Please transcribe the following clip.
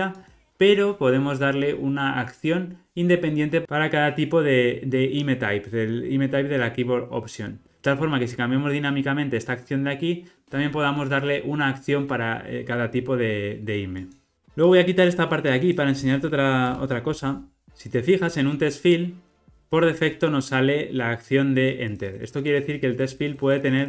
pero podemos darle una acción independiente para cada tipo de IMEtype, del IMEtype de la Keyboard Option. De tal forma que si cambiamos dinámicamente esta acción de aquí, también podamos darle una acción para cada tipo de IME. Luego voy a quitar esta parte de aquí para enseñarte otra cosa. Si te fijas en un test field, por defecto nos sale la acción de Enter. Esto quiere decir que el test field puede tener